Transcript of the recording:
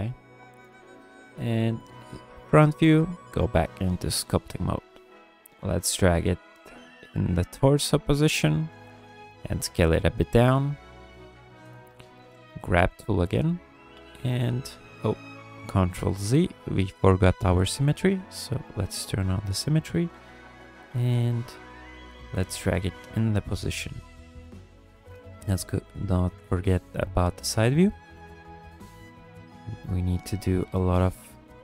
Okay. And front view, go back into sculpting mode. Let's drag it in the torso position and scale it a bit down. Grab tool again and Ctrl Z. We forgot our symmetry, so let's turn on the symmetry and let's drag it in the position. That's good. Don't forget about the side view. We need to do a lot of